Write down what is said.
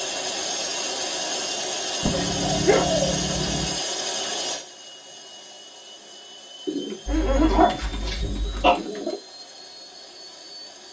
(no speech)